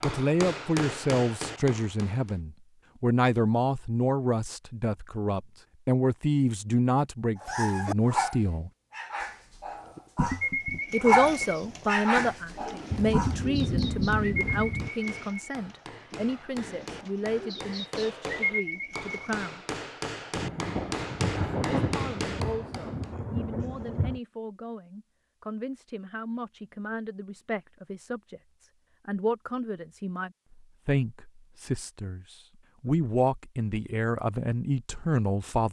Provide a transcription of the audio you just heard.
But lay up for yourselves treasures in heaven, where neither moth nor rust doth corrupt, and where thieves do not break through nor steal. It was also, by another act, made treason to marry without a king's consent any princess related in the first degree to the crown. This Parliament also, even more than any foregoing, convinced him how much he commanded the respect of his subjects, and what confidence he might. Think, sisters, we walk in the air of an eternal Father.